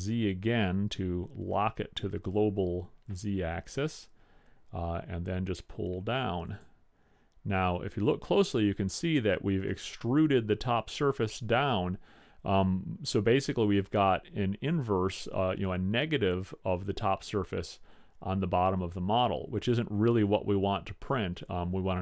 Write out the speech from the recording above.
Z again to lock it to the global Z-axis, and then just pull down. Now, if you look closely, you can see that we've extruded the top surface down. So basically, we've got an inverse, a negative of the top surface on the bottom of the model, which isn't really what we want to print. We want